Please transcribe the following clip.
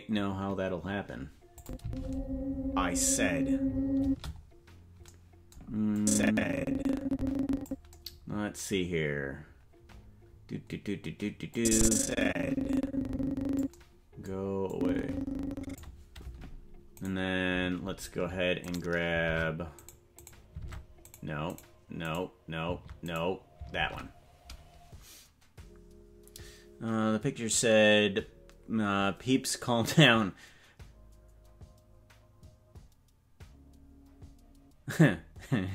know how that'll happen. I said. Let's see here. Said. Go away. And then let's go ahead and grab... No. That one. The picture said, peeps, calm down.